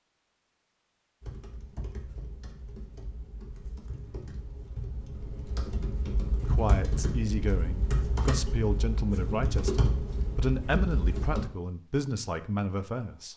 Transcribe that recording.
Quiet, easygoing, gossipy old gentleman of Wrychester, but an eminently practical and businesslike man of affairs.